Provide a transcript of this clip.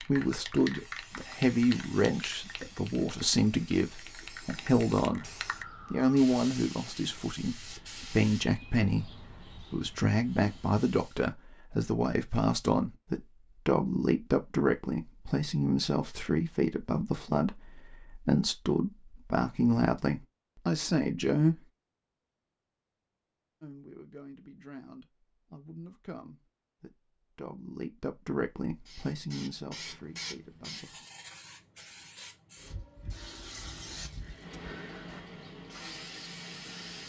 We withstood the heavy wrench that the water seemed to give, and held on, the only one who lost his footing being Jack Penny, who was dragged back by the doctor as the wave passed on. The dog leaped up directly, placing himself 3 feet above the flood, and stood barking loudly. "I say, Joe, and we were going to be drowned, I wouldn't have come." The dog leaped up directly, placing himself 3 feet above the flood.